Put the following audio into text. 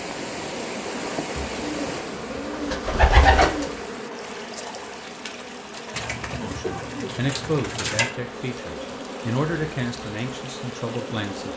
An exposed adaptive feature. In order to cast an anxious and troubled glance